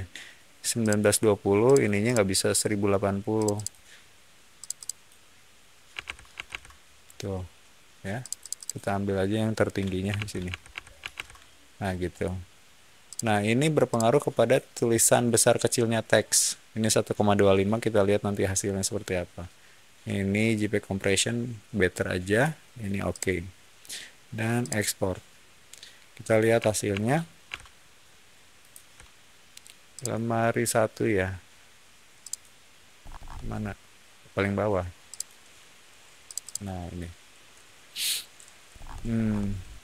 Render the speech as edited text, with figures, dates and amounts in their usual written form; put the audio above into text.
1920, ininya nggak bisa 1080. Tuh ya, kita ambil aja yang tertingginya di sini. Nah gitu. Nah ini berpengaruh kepada tulisan besar kecilnya teks. Ini 1,25, kita lihat nanti hasilnya seperti apa. Ini JPEG compression better aja, ini oke. Dan export. Kita lihat hasilnya. Lemari 1 ya. Mana? Paling bawah. Nah ini.